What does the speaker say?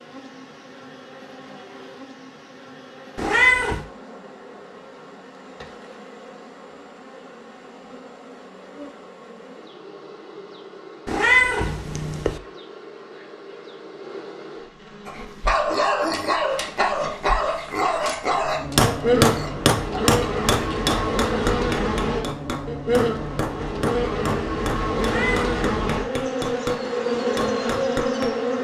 (no speech)